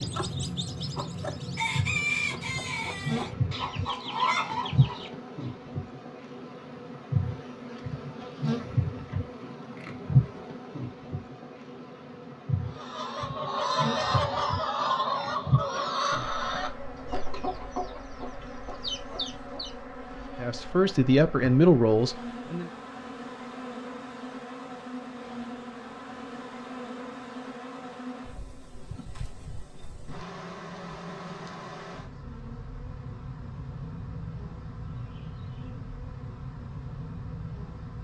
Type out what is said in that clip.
First at the upper and middle rolls, and then